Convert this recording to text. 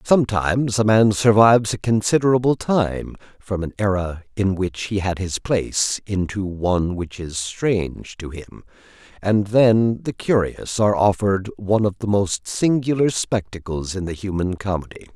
Sometimes a man survives a considerable time from an era in which he had his place into one which is strange to him, and then the curious are offered one of the most singular spectacles in the human comedy.